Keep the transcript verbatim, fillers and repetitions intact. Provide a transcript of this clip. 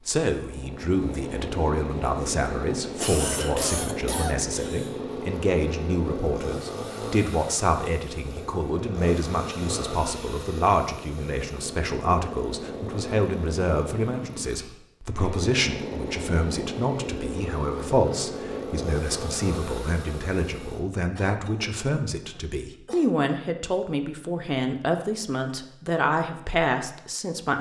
So he drew the editorial and other salaries, forged what signatures were necessary, engaged new reporters, did what sub-editing he could, and made as much use as possible of the large accumulation of special articles that was held in reserve for emergencies. The proposition, which affirms it not to be, however false, is no less conceivable and intelligible than that which affirms it to be. Anyone had told me beforehand of these months that I have passed since my